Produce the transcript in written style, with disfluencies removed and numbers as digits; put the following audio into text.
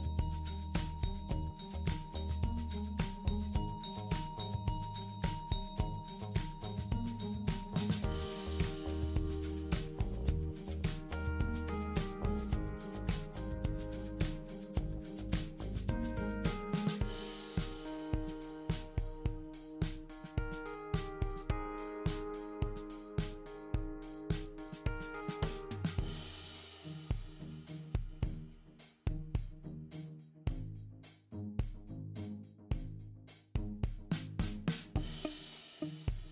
(no speech)